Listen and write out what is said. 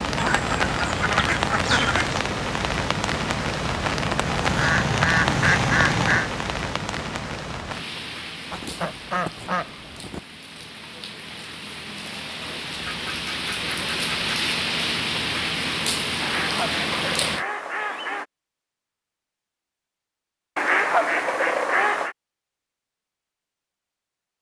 (no speech)